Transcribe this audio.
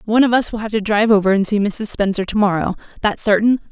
One of us will have to drive over and see Mrs. Spencer tomorrow. That's certain.